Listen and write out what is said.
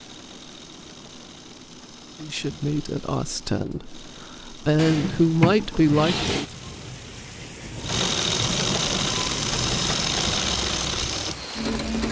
We should meet at Ostend. And who might be likely.